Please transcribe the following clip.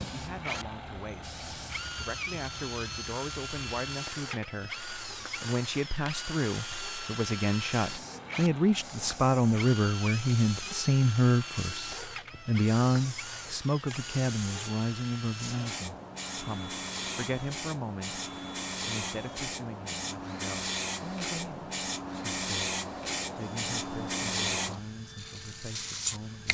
He had not long to wait. Directly afterwards, the door was opened wide enough to admit her, and when she had passed through, it was again shut. They had reached the spot on the river where he had seen her first, and beyond, the smoke of the cabin was rising above the mountain. Thomas, forget him for a moment, and instead of pursuing him, let him go. "Oh, go," she said, digging her fist into his arms until her face was calm.